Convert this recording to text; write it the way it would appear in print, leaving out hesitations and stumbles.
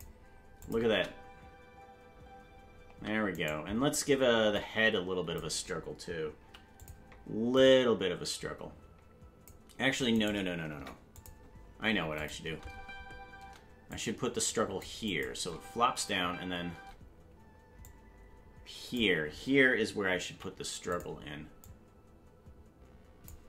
Look at that. There we go. And let's give the head a little bit of a struggle, too. Little bit of a struggle. Actually, no. I know what I should do. I should put the struggle here. So it flops down, and then here. Here is where I should put the struggle in.